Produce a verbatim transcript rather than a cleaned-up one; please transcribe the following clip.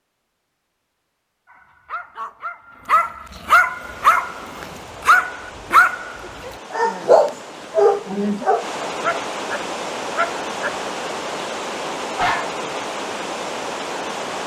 (no speech)